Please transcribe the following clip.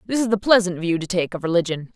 This is the pleasant view to take of religion.